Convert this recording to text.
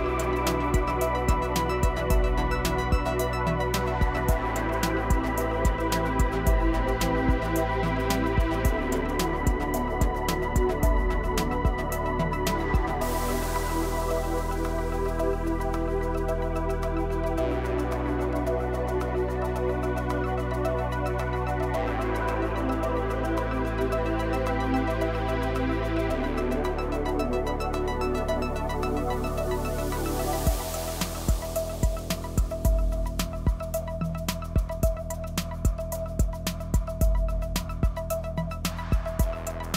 (no speech)